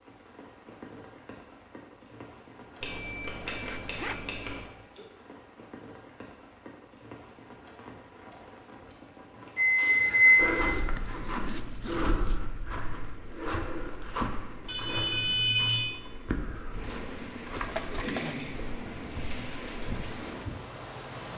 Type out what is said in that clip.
(no speech)